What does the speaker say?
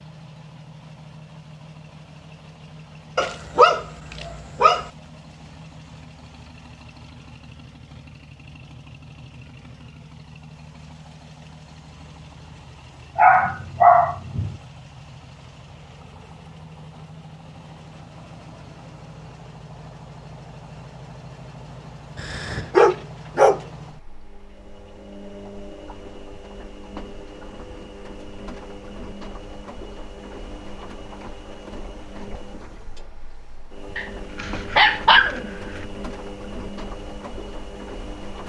(no speech)